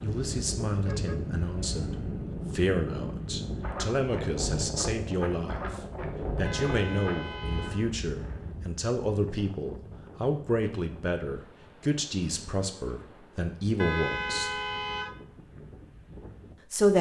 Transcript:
Ulysses smiled at him and answered, "Fear not. Telemachus has saved your life, that you may know in the future and tell other people how greatly better good deeds prosper than evil ones." So